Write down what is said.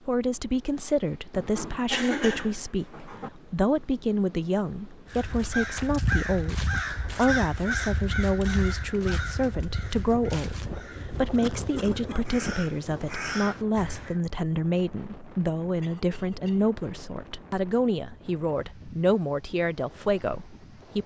For it is to be considered that this passion of which we speak, though it begin with the young, yet forsakes not the old, or rather suffers no one who is truly its servant to grow old, but makes the aged participators of it not less than the tender maiden, though in a different and nobler sort. "Patagonia!" he roared. "No more Tierra del Fuego!" He